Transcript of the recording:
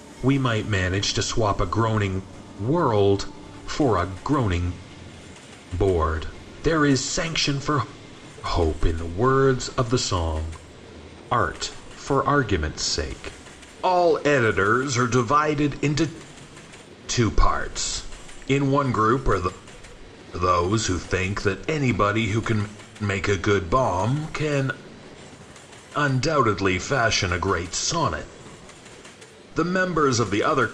we might manage to swap a groaning world for a groaning board. There is sanction for hope in the words of the song. Art for argument's sake. All editors are divided into two parts. In one group are those who think that anybody who can make a good bomb can undoubtedly fashion a great sonnet. The members of the other